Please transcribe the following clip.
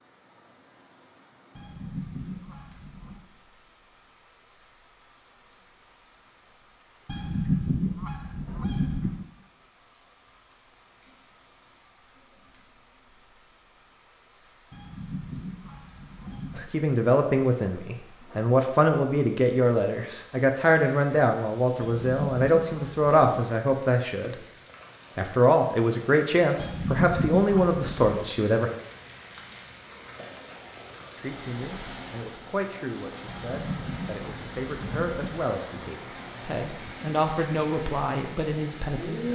keeping developing within me. And what fun it will be to get your letters. I got tired and run down while Walter was ill, and I don't seem to throw it off as I hoped I should. After all, it was a great chance, perhaps the only one of the sort that she would ever... Treat she knew, and it was quite true what she said, that it was a favor to her as well as to me. Ted, and offered no reply, but in his penitence